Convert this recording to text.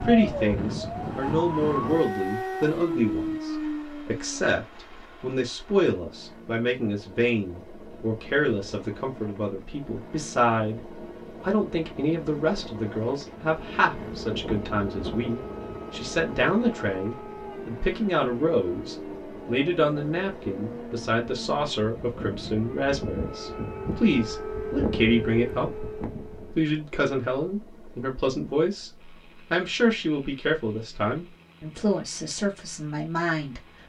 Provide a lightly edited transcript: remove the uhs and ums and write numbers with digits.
Pretty things are no more worldly than ugly ones, except when they spoil us by making us vain or careless of the comfort of other people. Besides, I don't think any of the rest of the girls have half such good times as we. She set down the tray, and picking out a rose, laid it on the napkin beside the saucer of crimson raspberries. "Please, let Katie bring it up," pleaded Cousin Helen in her pleasant voice. "I am sure she will be careful this time." "Influence the surface of my mind